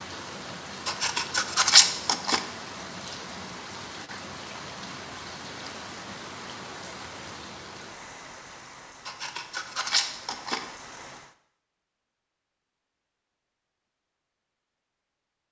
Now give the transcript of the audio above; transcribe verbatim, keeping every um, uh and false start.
(no speech)